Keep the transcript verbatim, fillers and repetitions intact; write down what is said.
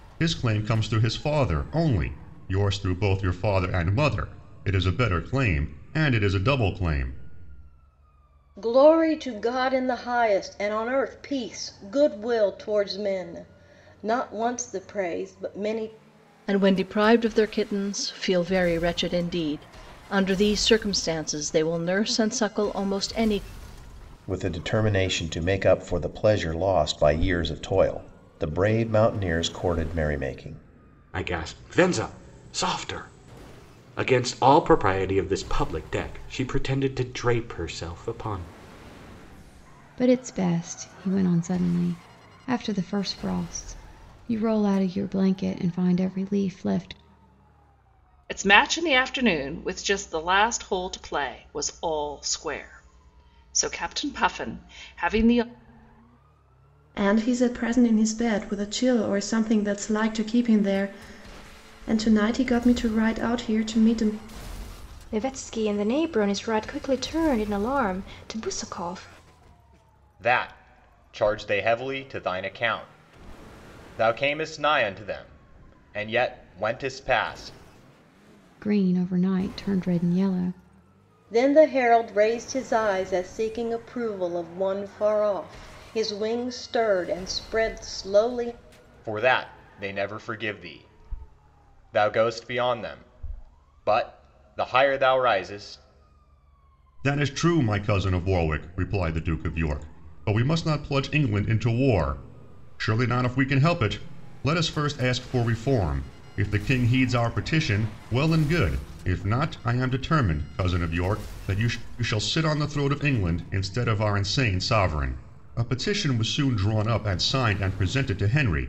His claim comes through his father only, yours through both your father and mother. It is a better claim, and it is a double claim. Glory to God in the highest, and on earth peace, goodwill towards men. Not once the praise, but many. And when deprived of their kittens, feel very wretched indeed. Under these circumstances they will nurse and suckle almost any, with a determination to make up for the pleasure lost by years of toil. The brave mountaineers courted merrymaking. I gasped, Venza, softer! Against all propriety of this public deck, she pretended to drape herself upon. But it's best, he went on suddenly, after the first frost. You roll out of your blanket and find every leaf left. Its match in the afternoon, with just the last hole to play, was all square. So Captain Puffin, having the... And he's at present in his bed with a chill or something that's like to keep him there. And tonight he got me to ride out here to meet him. Levetsky and the neighbor on his right quickly turned in alarm to Busakov. That charged they heavily to thine account. Thou camest nigh unto them, and yet wentest past. Green overnight turned red and yellow. Then the herald raised his eyes as seeking approval of one far off. His wings stirred and spread slowly. For that they never forgive thee. Thou goest beyond them, but the higher thou risest... That is true, my cousin of Warwick, replied the Duke of York, but we must not plunge England into war. Surely not if we can help it. Let us first ask for reform. If the king heeds our petition, well and good. If not, I am determined, cousin of York, that you, sh you shall sit on the throne of England instead of our insane sovereign. A petition was soon drawn up and signed and presented to Henry,